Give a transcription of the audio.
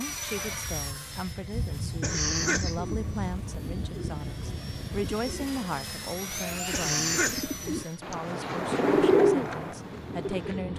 She would stay, comforted and soothed by the lovely plants and rich exotics, rejoicing the heart of old Fairy the Garden, who since Polly's first rapturous entrance had taken her into